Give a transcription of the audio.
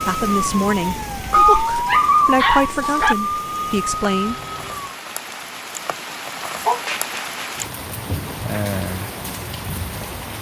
Happened this morning. Oh, and I'd quite forgotten, he explained.